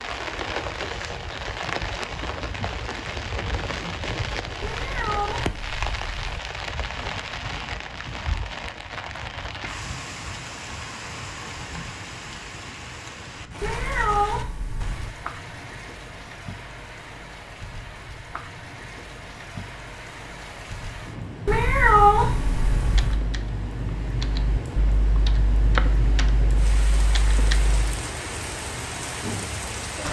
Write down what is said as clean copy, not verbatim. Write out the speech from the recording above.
(no speech)